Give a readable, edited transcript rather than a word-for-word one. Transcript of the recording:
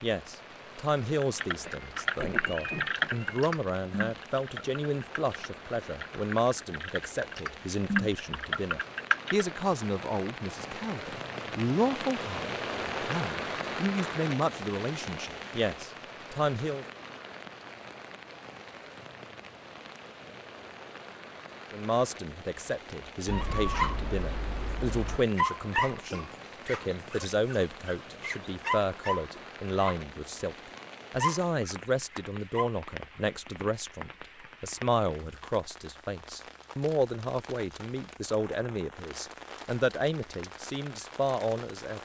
Yes, time heals these things, thank God, and Gromeran had felt a genuine flush of pleasure when Marston had accepted his invitation to dinner. He is a cousin of old Mrs. Kelvin. Lawful heart. Didn't used to make much of the relationship. Yes, time healed. When Marston had accepted his invitation to dinner, a little twinge of compunction took him that his own overcoat should be fur-collared and lined with silk. As his eyes had rested on the door-knocker next to the restaurant, a smile had crossed his face. More than halfway to meet this old enemy of his, and that Amity seemed as far on as ever.